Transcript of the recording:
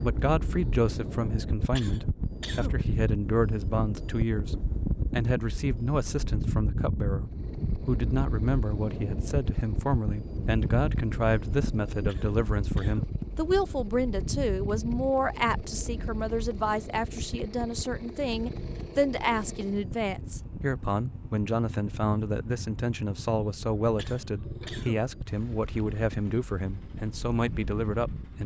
But God freed Joseph from his confinement, after he had endured his bonds 2 years, and had received no assistance from the cupbearer, who did not remember what he had said to him formerly; and God contrived this method of deliverance for him. The willful Brenda, too, was more apt to seek her mother's advice after she had done a certain thing, than to ask it in advance. Hereupon, when Jonathan found that this intention of Saul was so well attested, he asked him what he would have him do for him, and so might be delivered up, and